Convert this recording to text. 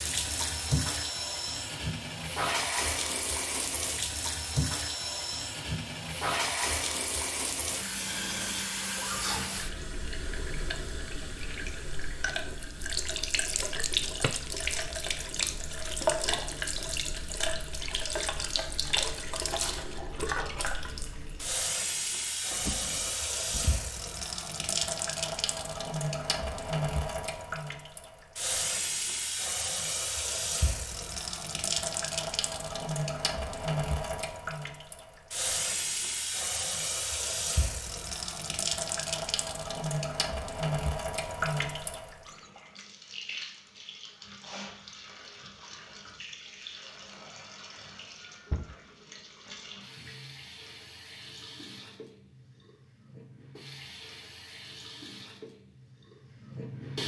(no speech)